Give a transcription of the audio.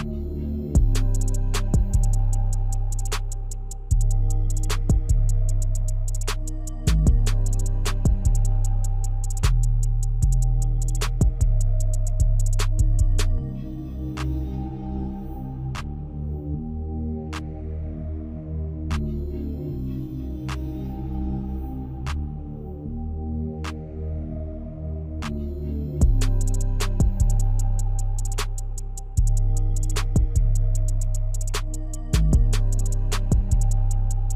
(no speech)